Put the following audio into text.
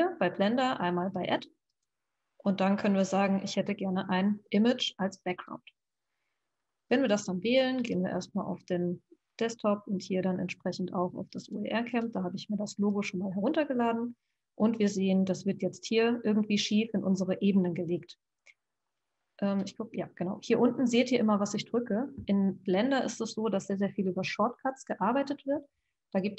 bei Blender, einmal bei Add. Und dann können wir sagen, ich hätte gerne ein Image als Background. Wenn wir das dann wählen, gehen wir erstmal auf den Desktop und hier dann entsprechend auch auf das OER-Camp. Da habe ich mir das Logo schon mal heruntergeladen. Und wir sehen, das wird jetzt hier irgendwie schief in unsere Ebenen gelegt. Ich gucke, ja, genau. Hier unten seht ihr immer, was ich drücke. In Blender ist es so, dass sehr, sehr viel über Shortcuts gearbeitet wird. Da gibt